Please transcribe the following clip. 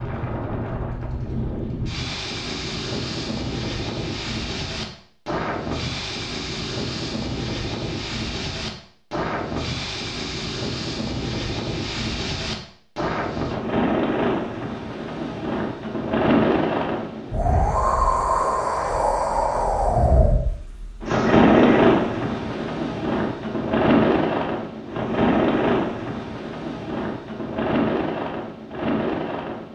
(no speech)